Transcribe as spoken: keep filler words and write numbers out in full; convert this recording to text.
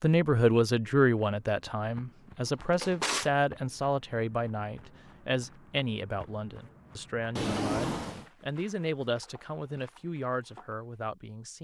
The neighborhood was a dreary one at that time, as oppressive, sad, and solitary by night as any about London. The Strand in the mud, and these enabled us to come within a few yards of her without being seen.